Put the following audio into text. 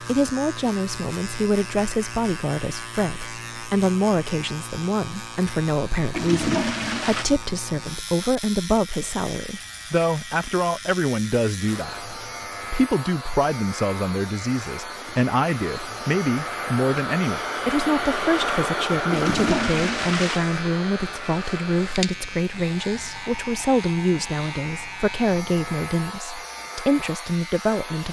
In his more generous moments, he would address his bodyguard as Fred, and on more occasions than one, and for no apparent reason, had tipped his servant over and above his salary. Though, after all, everyone does do that. People do pride themselves on their diseases, and I did, maybe more than anyone. It was not the first visit she had made to the big underground room with its vaulted roof and its great ranges, which were seldom used nowadays, for Kara gave no dinners. Interest in the development of